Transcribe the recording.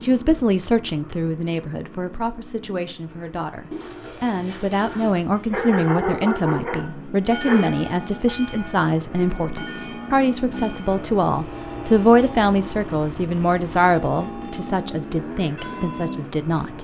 She was busily searching through the neighborhood for a proper situation for her daughter, and, without knowing or considering what their income might be, rejected many as deficient in size and importance. Parties were acceptable to all. To avoid a family circle was even more desirable to such as did think than such as did not.